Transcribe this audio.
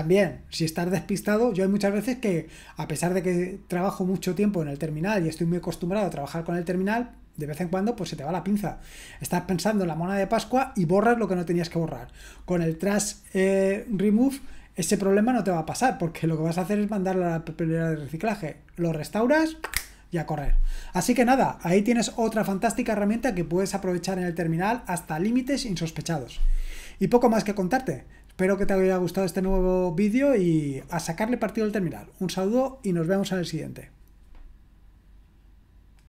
También, si estás despistado, yo hay muchas veces que, a pesar de que trabajo mucho tiempo en el terminal y estoy muy acostumbrado a trabajar con el terminal, de vez en cuando pues se te va la pinza. Estás pensando en la mona de Pascua y borras lo que no tenías que borrar. Con el trash remove ese problema no te va a pasar, porque lo que vas a hacer es mandarlo a la papelera de reciclaje. Lo restauras y a correr. Así que nada, ahí tienes otra fantástica herramienta que puedes aprovechar en el terminal hasta límites insospechados. Y poco más que contarte. Espero que te haya gustado este nuevo vídeo y a sacarle partido al terminal. Un saludo y nos vemos en el siguiente.